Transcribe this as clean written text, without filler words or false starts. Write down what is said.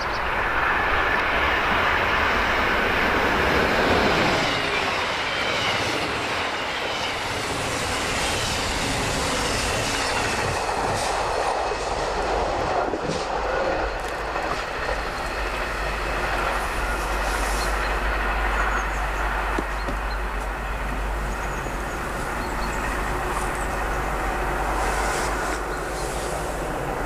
(no speech)